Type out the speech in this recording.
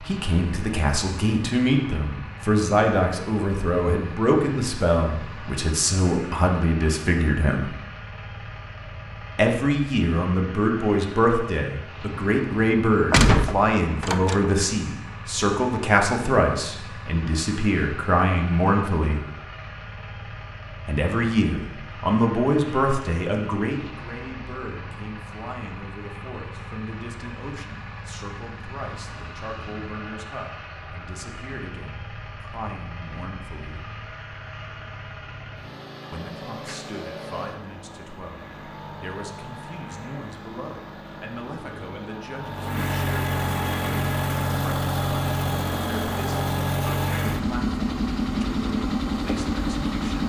He came to the castle gate to meet them, for Zidoc's overthrow had broken the spell which had so oddly disfigured him. Every year on the bird boy's birthday, a great gray bird would fly in from over the sea, circle the castle thrice, and disappear crying mournfully. And every year, on the boy's birthday, a great gray bird came flying over the forest from the distant ocean, circled thrice the charcoal burner's hut, and disappeared again, crying mournfully. When the clock stood at 5 minutes to 12, there was a confused noise below, and Malefico and the judges